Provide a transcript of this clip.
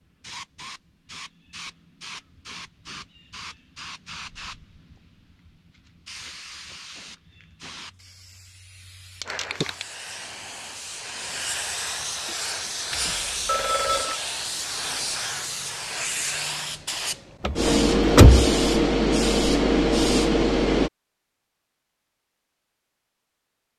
(no speech)